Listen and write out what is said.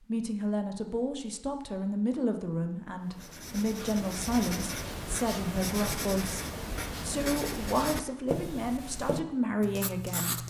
Meeting Helena at a ball, she stopped her in the middle of the room and, amid general silence, said in her gruff voice, "So, wives of living men have started marrying again.